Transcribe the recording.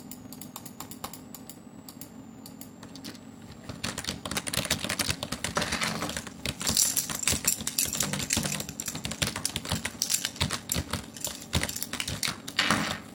(no speech)